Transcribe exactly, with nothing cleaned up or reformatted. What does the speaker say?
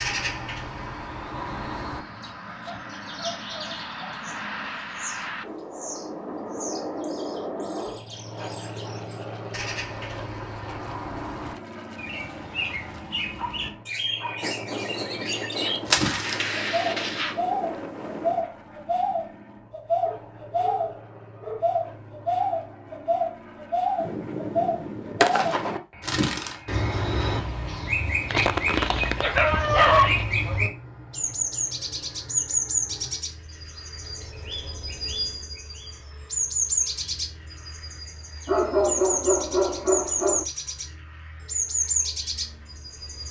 (no speech)